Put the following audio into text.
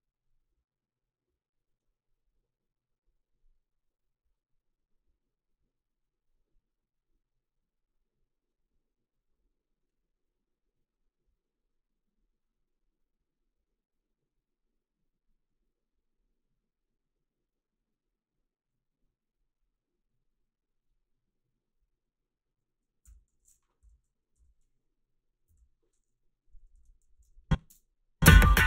(no speech)